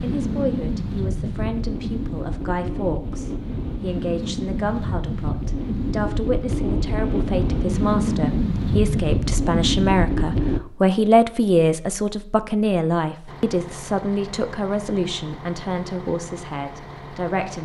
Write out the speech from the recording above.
In his boyhood, he was the friend and pupil of Guy Fawkes. He engaged in the Gunpowder Plot, and after witnessing the terrible fate of his master, he escaped to Spanish America, where he led for years a sort of buccaneer life. Edith suddenly took her resolution and turned her horse's head, directing